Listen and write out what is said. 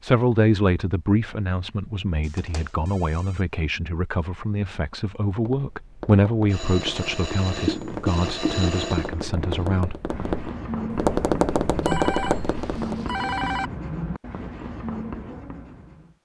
Several days later, the brief announcement was made that he had gone away on a vacation to recover from the effects of overwork. Whenever we approached such localities, guards turned us back and sent us around.